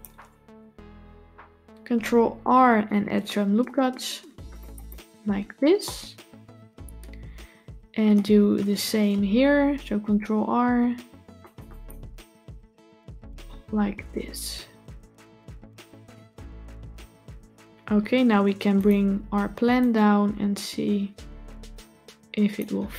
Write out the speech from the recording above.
Control R and add some loop cuts like this. And do the same here. So Control R like this. Okay, now we can bring our plan down and see if it will